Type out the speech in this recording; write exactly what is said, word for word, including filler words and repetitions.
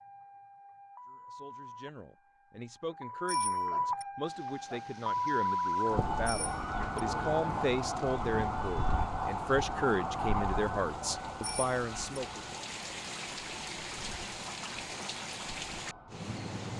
A soldier's general, and he spoke encouraging words, most of which they could not hear amid the roar of the battle. But his calm face told their import, and fresh courage came into their hearts. The fire and smoke